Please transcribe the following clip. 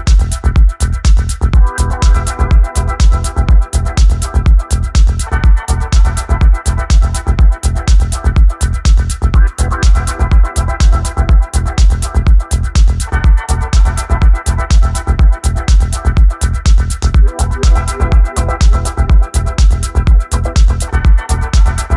(no speech)